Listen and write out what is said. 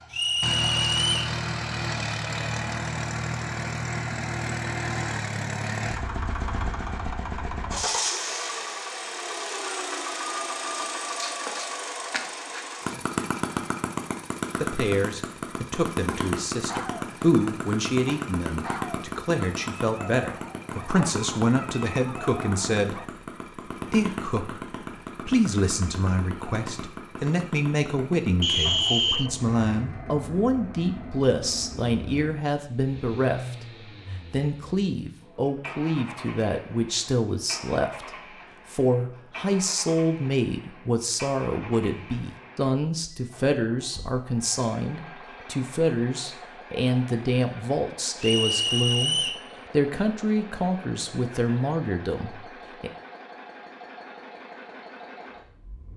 The pears and took them to his sister, who, when she had eaten them, declared she felt better. The princess went up to the head cook and said, "Dear cook, please listen to my request and let me make a wedding cake for Prince Milan." "Of one deep bliss thine ear hath been bereft, then cleave, oh cleave to that which still is left. For high-souled maid, what sorrow would it be? Sons to fetters are consigned, to fetters and the damp vault's dayless gloom. Their country conquers with their martyrdom,